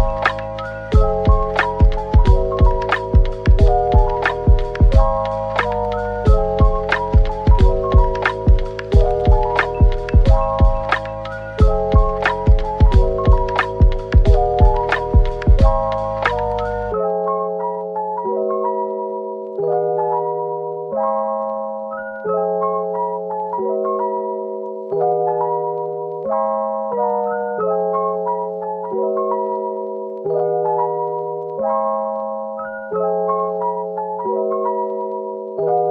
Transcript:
(no speech)